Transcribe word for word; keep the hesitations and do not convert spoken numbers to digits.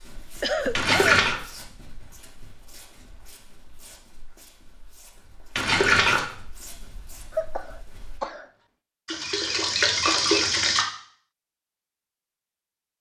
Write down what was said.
(no speech)